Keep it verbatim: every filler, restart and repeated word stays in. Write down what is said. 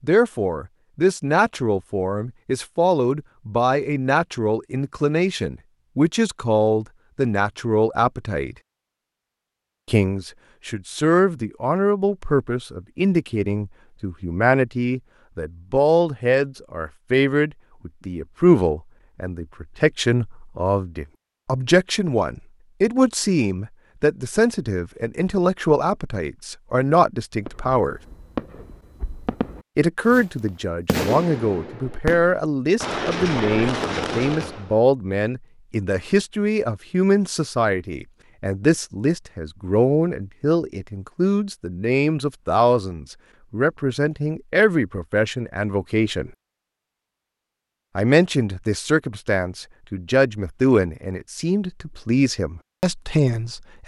Therefore, this natural form is followed by a natural inclination, which is called the natural appetite. Kings should serve the honorable purpose of indicating to humanity that bald heads are favored with the approval and the protection of dignity. Objection one. It would seem that the sensitive and intellectual appetites are not distinct powers. It occurred to the judge long ago to prepare a list of the names of the famous bald men in the history of human society, and this list has grown until it includes the names of thousands, representing every profession and vocation. I mentioned this circumstance to Judge Methuen, and it seemed to please him. Best hands